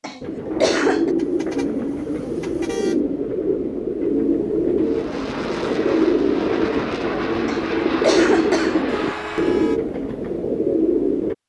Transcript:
(no speech)